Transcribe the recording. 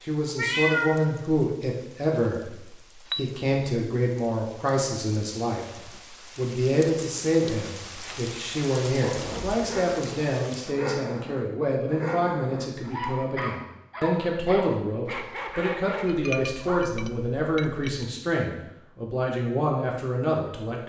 She was the sort of woman who, if ever he came to a great moral crisis in his life, would be able to save him if she were near. The flagstaff was down, the stays had been carried away, but in 5 minutes it could be put up again. Men kept hold of the rope, but it cut through the ice towards them with an ever increasing strain, obliging one after another to let go.